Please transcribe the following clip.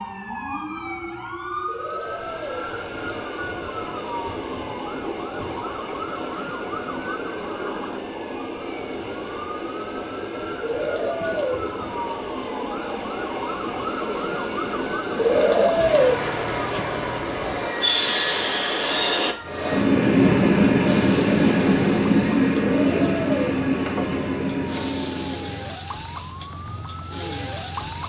(no speech)